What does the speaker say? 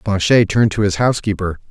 Blanchet turned to his housekeeper.